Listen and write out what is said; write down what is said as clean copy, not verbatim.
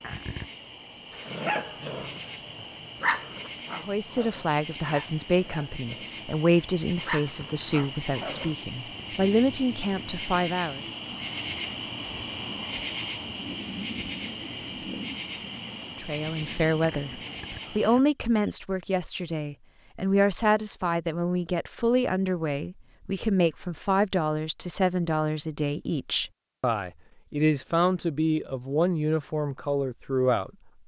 I hoisted a flag of the Hudson's Bay Company and waved it in the face of the Sioux without speaking. By limiting camp to 5 hours, trail in fair weather. We only commenced work yesterday, and we are satisfied that when we get fully underway, we can make from $5 to $7 a day each. It is found to be of one uniform color throughout,